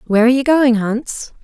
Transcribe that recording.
Where are you going, Hans?